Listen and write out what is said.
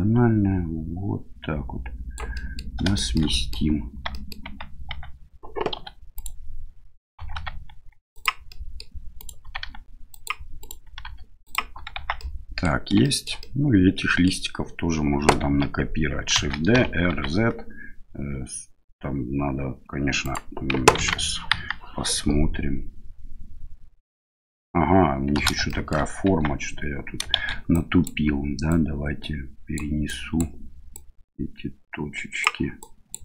Банально вот так вот нас сместим. Так, есть. Ну и этих листиков тоже можно там накопировать. Shift-D, R-Z. Там надо, конечно, сейчас посмотрим. Ага, у них еще такая форма, что я тут натупил. Да, давайте перенесу эти точечки.